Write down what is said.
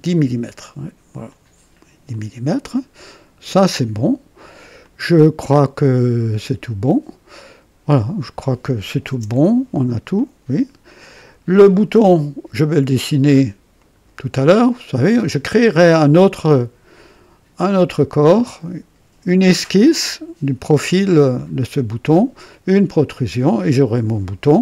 10 mm. Voilà. 10 mm. Ça, c'est bon. Je crois que c'est tout bon. Voilà, je crois que c'est tout bon. On a tout, oui. Le bouton, je vais le dessiner tout à l'heure. Vous savez, je créerai un autre corps, une esquisse du profil de ce bouton, une protrusion, et j'aurai mon bouton.